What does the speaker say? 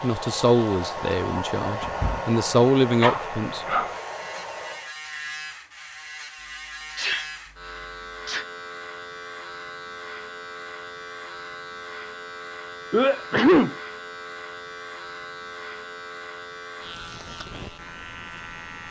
Not a soul was there in charge, and the sole living occupants